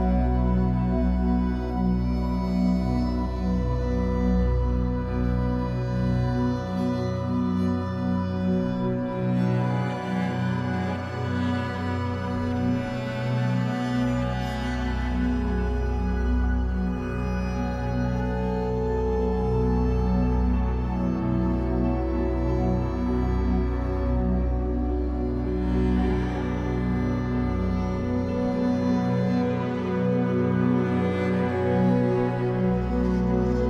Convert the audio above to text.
(no speech)